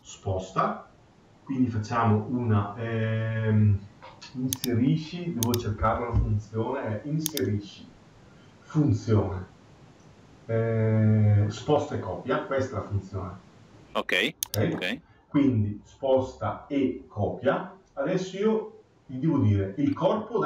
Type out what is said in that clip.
sposta, quindi facciamo una inserisci, devo cercare una funzione, inserisci funzione, sposta e copia, questa è la funzione. Ok. Quindi sposta e copia. Adesso io gli devo dire il corpo